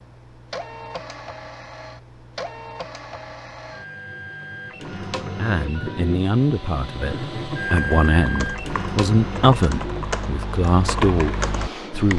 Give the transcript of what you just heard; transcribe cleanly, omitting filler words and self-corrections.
And in the under part of it, at one end, was an oven with glass doors, through